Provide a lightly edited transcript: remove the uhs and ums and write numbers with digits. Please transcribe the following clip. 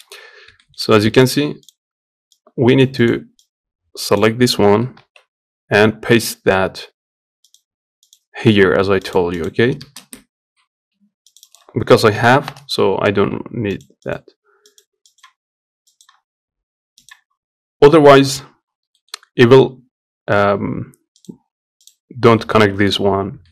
So as you can see, we need to select this one and paste that here as I told you, okay? Because I have, so I don't need that. Otherwise, it will don't connect this one